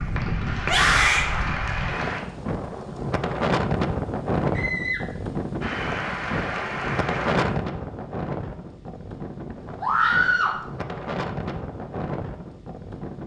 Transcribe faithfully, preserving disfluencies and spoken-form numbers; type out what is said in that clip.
(no speech)